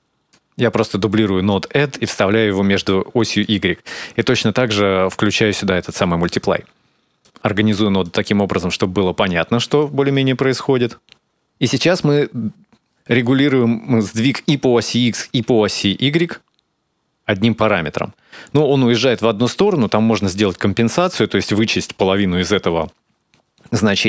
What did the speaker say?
Я просто дублирую Node-Add и вставляю его между осью Y. И точно так же включаю сюда этот самый multiply. Организую ноду таким образом, чтобы было понятно, что более-менее происходит. И сейчас мы регулируем сдвиг и по оси X, и по оси Y одним параметром. Но он уезжает в одну сторону, там можно сделать компенсацию, то есть вычесть половину из этого значения